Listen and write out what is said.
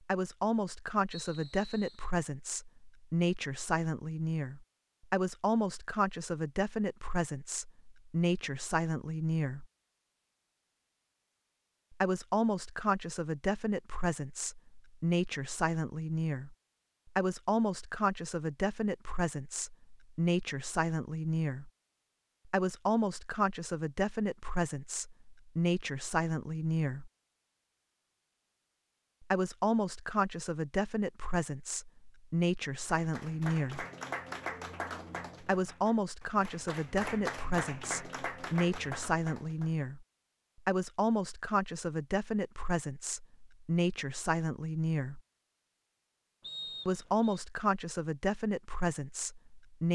I was almost conscious of a definite presence, nature silently near. I was almost conscious of a definite presence, nature silently near. I was almost conscious of a definite presence, nature silently near. I was almost conscious of a definite presence, nature silently near. I was almost conscious of a definite presence, nature silently near. I was almost conscious of a definite presence, nature silently near. I was almost conscious of a definite presence, nature silently near. I was almost conscious of a definite presence, nature silently near. Was almost conscious of a definite presence,